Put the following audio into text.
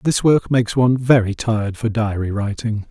This work makes one very tired for diary writing.